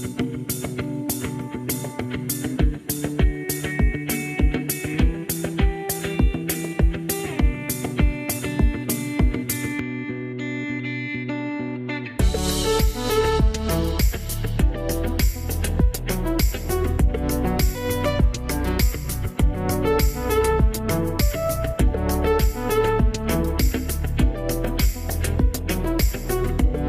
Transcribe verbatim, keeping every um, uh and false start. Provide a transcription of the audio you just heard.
(no speech)